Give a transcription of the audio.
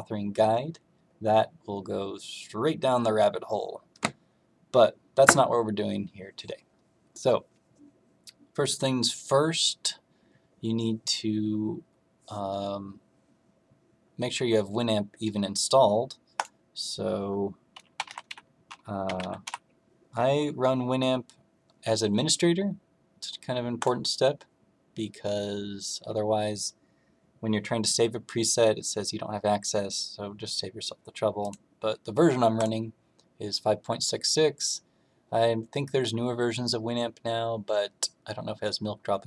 authoring guide, that will go straight down the rabbit hole. But that's not what we're doing here today. So first things first, you need to make sure you have Winamp even installed. So I run Winamp as administrator. It's kind of an important step because otherwise when you're trying to save a preset it says you don't have access, so just save yourself the trouble. But the version I'm running is 5.66. I think there's newer versions of Winamp now, but I don't know if it has milk drop